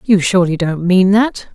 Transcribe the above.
You surely don't mean that?